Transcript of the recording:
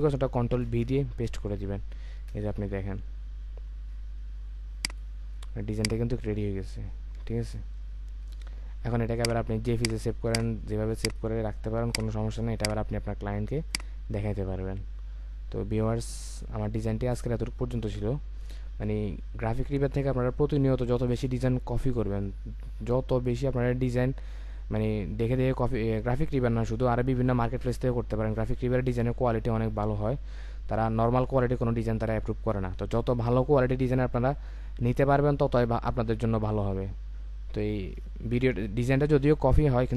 সেটা control V দিয়ে paste করে দিবেন। এই যে আপনি দেখেন ডিজাইনটা কিন্তু রেডি হয়ে গেছে, ঠিক আছে। এখন এটাকে আবার আপনি যে ফিজে সেভ করেন যেভাবে সেভ করে রাখতে পারেন, কোনো সমস্যা নেই। এটা আবার আপনি আপনার ক্লায়েন্টকে দেখাইতে পারবেন। তো ভিউয়ার্স, আমার ডিজাইনটি আজকের এতটুকু পর্যন্ত ছিল। মানে গ্রাফিক রিভার থেকে আপনারা প্রতিনিয়ত যত বেশি ডিজাইন কপি করবেন, যত বেশি আপনারা ডিজাইন মানে দেখে দেখে কপি, গ্রাফিক রিভার না শুধু, আরও বিভিন্ন মার্কেট প্লেস থেকে করতে পারেন। গ্রাফিক রিভারের ডিজাইনের কোয়ালিটি অনেক ভালো হয়, তারা নর্মাল কোয়ালিটি কোনো ডিজাইন তারা অ্যাপ্রুভ করে না। তো যত ভালো কোয়ালিটি ডিজাইন আপনারা নিতে পারবেন ততই আপনাদের জন্য ভালো হবে। তো এই ভিডিও ডিজাইনটা যদিও কপি হয়